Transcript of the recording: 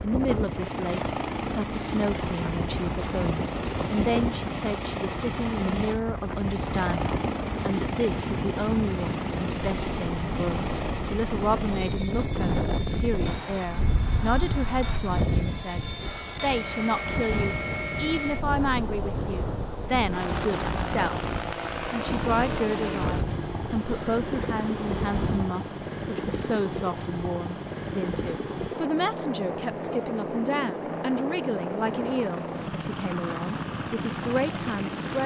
In the middle of this lake sat the Snow Queen when she was at home, and then she said she was sitting in the mirror of understanding, and that this was the only one and the best thing in the world. The little Robber Maiden looked at her with a serious air, nodded her head slightly and said, "They shall not kill you, even if I'm angry with you. Then I will do it myself." And she dried Gerda's eyes and put both her hands in the handsome muff, which was so soft and warm, into. For the messenger kept skipping up and down and wriggling like an eel as he came along, with his great hands spread